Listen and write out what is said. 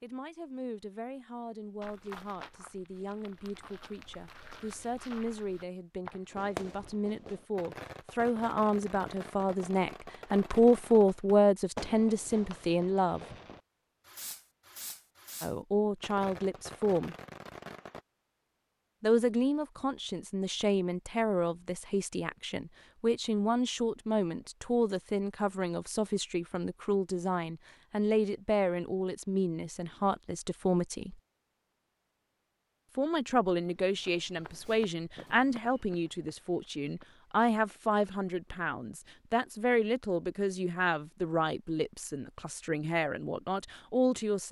It might have moved a very hard and worldly heart to see the young and beautiful creature, whose certain misery they had been contriving but a minute before, throw her arms about her father's neck and pour forth words of tender sympathy and love. Or child lips form. There was a gleam of conscience in the shame and terror of this hasty action, which in one short moment tore the thin covering of sophistry from the cruel design, and laid it bare in all its meanness and heartless deformity. For my trouble in negotiation and persuasion, and helping you to this fortune, I have 500 £. That's very little, because you have the ripe lips and the clustering hair and what not, all to yourself.